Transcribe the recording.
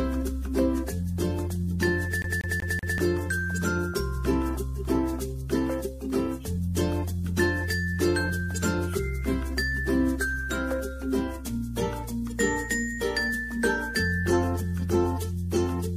(no speech)